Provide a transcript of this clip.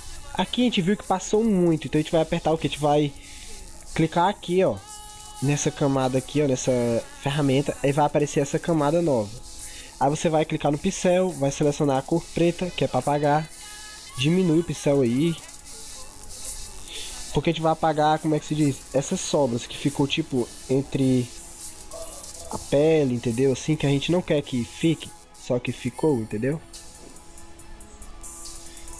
Aqui a gente viu que passou muito, então a gente vai apertar o que? A gente vai clicar aqui, ó, nessa camada aqui, ó, nessa ferramenta, aí vai aparecer essa camada nova. Aí você vai clicar no pincel, vai selecionar a cor preta, que é para apagar. Diminui o pincel aí, porque a gente vai apagar, como é que se diz, essas sobras que ficou tipo entre a pele, entendeu? Assim, que a gente não quer que fique, só que ficou, entendeu?